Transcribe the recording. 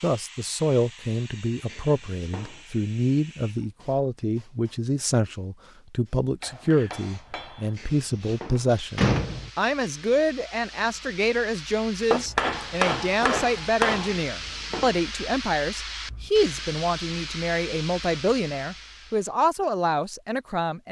Thus the soil came to be appropriated through need of the equality which is essential to public security and peaceable possession. I'm as good an astrogator as Jones is, and a damn sight better engineer. Validate to empires, he's been wanting me to marry a multi-billionaire who is also a louse and a crumb